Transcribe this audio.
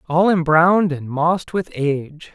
all embrowned and mossed with age.